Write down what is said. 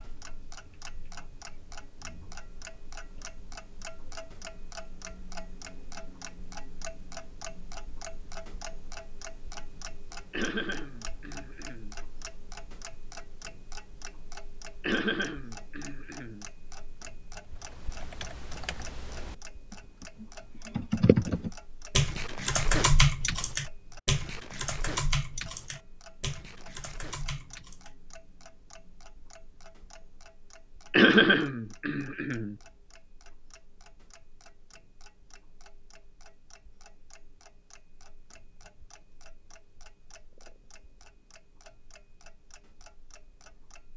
(no speech)